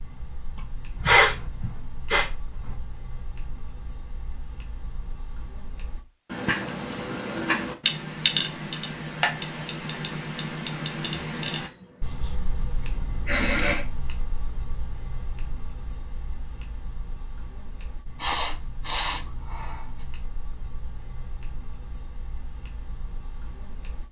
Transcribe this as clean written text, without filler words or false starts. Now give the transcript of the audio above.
(no speech)